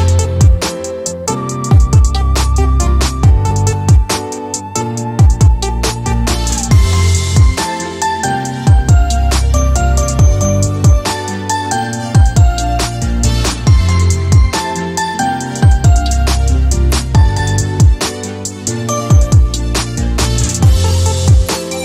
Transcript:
(no speech)